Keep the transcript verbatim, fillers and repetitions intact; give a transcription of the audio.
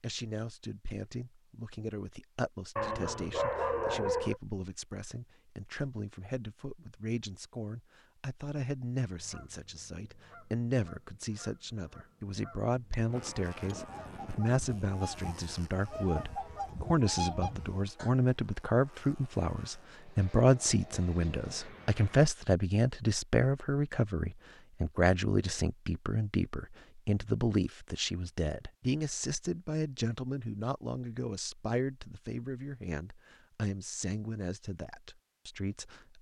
as she now stood panting, looking at her with the utmost detestation that she was capable of expressing, and trembling from head to foot with rage and scorn, I thought I had never seen such a sight, and never could see such another. It was a broad paneled staircase with massive balustrades of some dark wood, cornices above the doors ornamented with carved fruit and flowers, and broad seats in the windows. I confess that I began to despair of her recovery, and gradually to sink deeper and deeper into the belief that she was dead. Being assisted by a gentleman who not long ago aspired to the favor of your hand, I am sanguine as to that. Streets,